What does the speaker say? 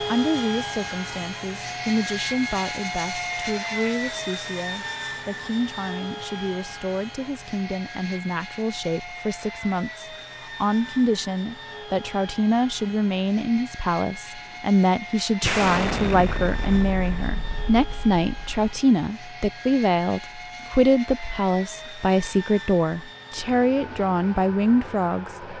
Under these circumstances, the magician thought it best to agree with Soussio that King Charming should be restored to his kingdom and his natural shape for 6 months, on condition that Troutina should remain in his palace, and that he should try to like her and marry her. Next night, Troutina, thickly veiled, quitted the palace by a secret door. A chariot drawn by winged frogs